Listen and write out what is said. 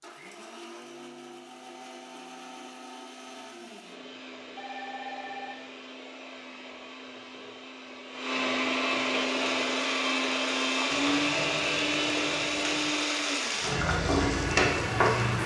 (no speech)